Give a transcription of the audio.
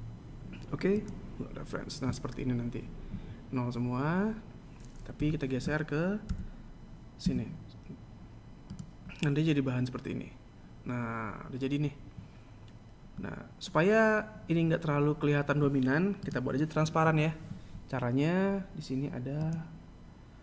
Oke, reference. Nah, seperti ini nanti 0 semua, tapi kita geser ke sini. Nanti jadi bahan seperti ini. Nah, udah jadi nih. Nah, supaya ini nggak terlalu kelihatan dominan, kita buat aja transparan ya. Caranya di sini ada